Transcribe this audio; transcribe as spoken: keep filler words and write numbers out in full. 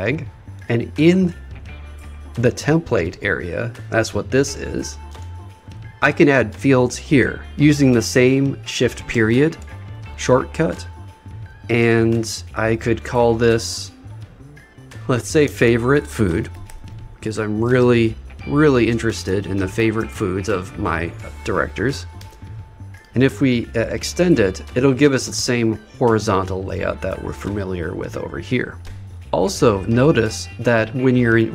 And in the template area, that's what this is, I can add fields here using the same shift period shortcut. And I could call this, let's say, favorite food, because I'm really, really interested in the favorite foods of my directors. And if we uh, extend it, it'll give us the same horizontal layout that we're familiar with over here. Also, notice that when you're